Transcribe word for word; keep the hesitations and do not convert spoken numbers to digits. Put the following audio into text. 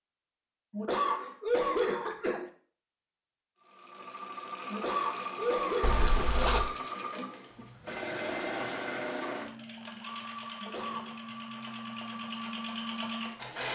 (no speech)